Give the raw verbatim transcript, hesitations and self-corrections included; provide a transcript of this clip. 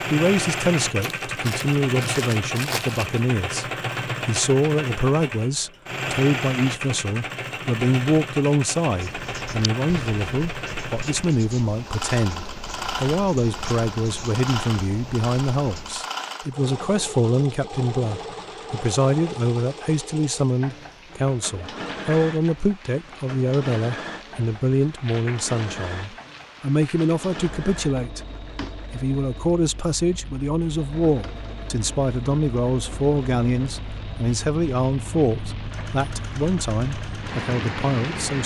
He raised his telescope to continue his observation of the buccaneers. He saw that the piraguas, towed by each vessel, were being walked alongside, and he wondered a little what this manoeuvre might portend. A while those piraguas were hidden from view behind the hulks. It was a crestfallen Captain Blood who presided over that hastily summoned council, held on the poop deck of the Arabella in the brilliant morning sunshine. "I make him an offer to capitulate, if he will accord us passage with the honours of war, in spite of Don Miguel's four galleons and his heavily armed fort that, at one time, had held the pirates so